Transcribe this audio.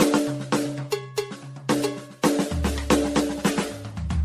(no speech)